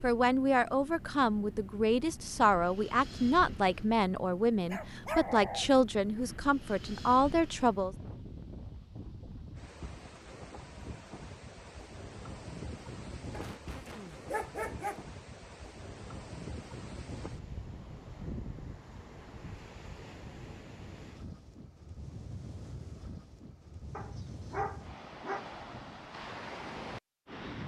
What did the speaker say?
For when we are overcome with the greatest sorrow, we act not like men or women, but like children whose comfort in all their troubles.